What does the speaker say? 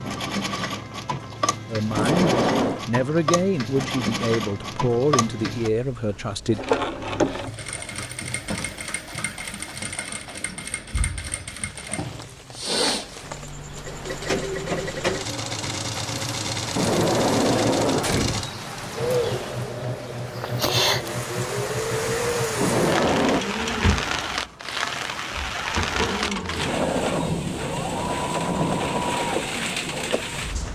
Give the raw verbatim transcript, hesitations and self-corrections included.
Her mind, never again would she be able to pour into the ear of her trusted